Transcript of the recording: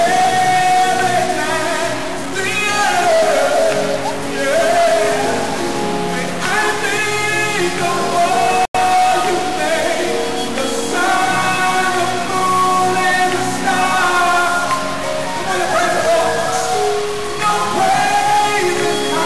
(no speech)